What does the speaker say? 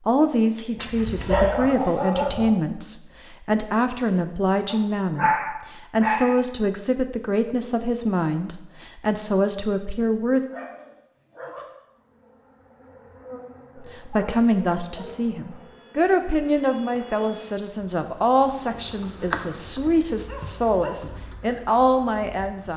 All these he treated with agreeable entertainments, and after an obliging manner, and so as to exhibit the greatness of his mind, and so as to appear worthy by coming thus to see him. Good opinion of my fellow citizens of all sections is the sweetest solace in all my anxiety.